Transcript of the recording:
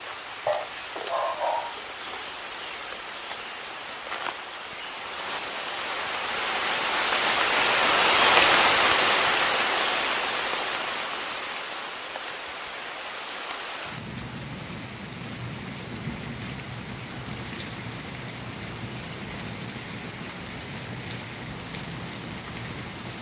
(no speech)